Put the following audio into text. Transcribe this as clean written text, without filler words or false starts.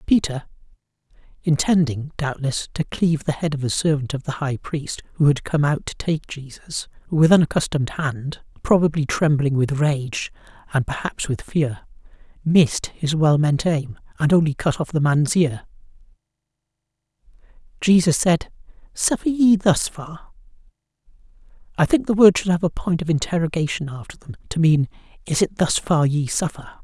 Peter, intending, doubtless, to cleave the head of a servant of the high priest who had come out to take Jesus, with unaccustomed hand, probably trembling with rage and perhaps with fear, missed his well-meant aim and only cut off the man's ear. Jesus said, "Suffer ye thus far?" I think the word should have a point of interrogation after them, to mean, is it thus far ye suffer?